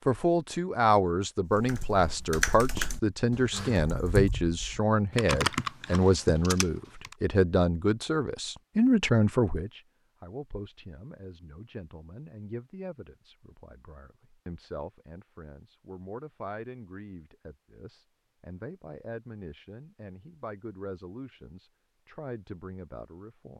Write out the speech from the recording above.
For full 2 hours, the burning plaster parched the tender skin of H's shorn head and was then removed. It had done good service, in return for which I will post him as no gentleman and give the evidence, replied Brierly. Himself and friends were mortified and grieved at this, and they by admonition, and he by good resolutions, tried to bring about a reform.